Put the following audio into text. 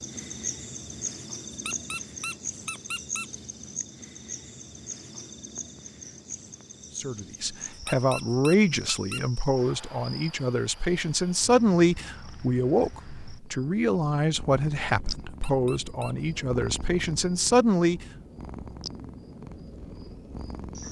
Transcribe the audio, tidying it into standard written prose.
Absurdities have outrageously imposed on each other's patience, and suddenly we awoke to realize what had happened. Imposed on each other's patience, and suddenly